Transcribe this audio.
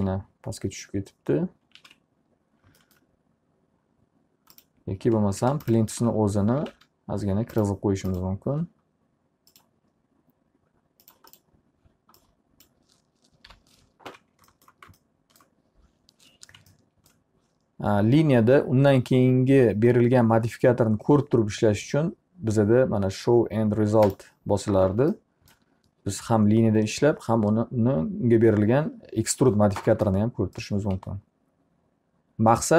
pastga tushib ketibdi. Yoki bo'lmasam plintusni o'zini ozgina kirgizib qo'yishimiz mumkin. Liniyada undan keyingi berilgan modifikatorni ko'rib turib ishlash uchun bizda mana show end result bosilardi. Biz ham liniyada ishlab, ham unga berilgan extrude modifikatorni ham ko'rib turishimiz mumkin. Maqsad